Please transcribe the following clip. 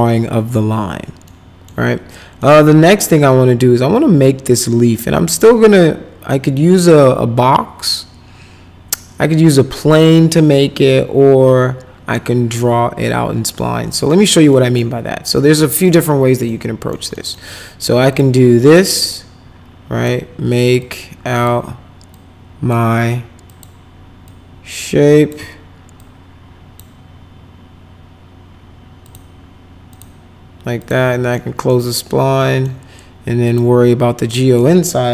drawing of the line. All right. The next thing I want to do is I want to make this leaf, and I'm still gonna, I could use a box, I could use a plane to make it, or I can draw it out in splines. So let me show you what I mean by that. So there's a few different ways that you can approach this. So I can do this, right? Make out my shape. Like that, and I can close the spline and then worry about the geo inside.